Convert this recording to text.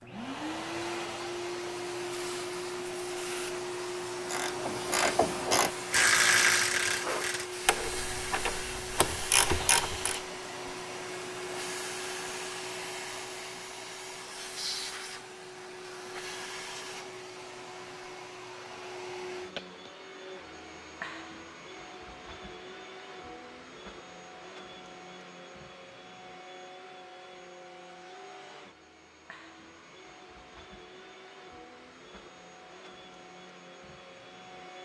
(no speech)